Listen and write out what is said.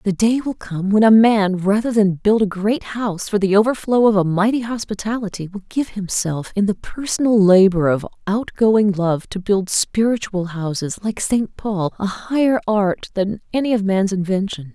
The day will come when a man, rather than build a great house for the overflow of a mighty hospitality, will give himself in the personal labor of outgoing love to build spiritual houses like St. Paul, a higher art than any of man's invention.